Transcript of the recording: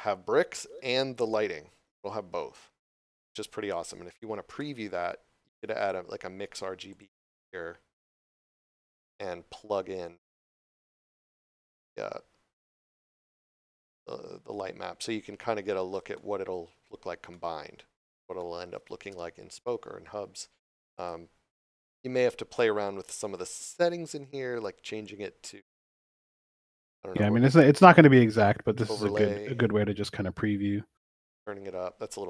have bricks and the lighting. It'll have both, which is pretty awesome. And if you want to preview that, you could add like a mix RGB here and plug in the light map, so you can kind of get a look at what it'll look like combined, what it'll end up looking like in Spoke or in Hubs. You may have to play around with some of the settings in here, like changing it to, I don't know. Yeah, I mean, it's not going to be exact, but this overlay, is a good way to just kind of preview. Turning it up, that's a little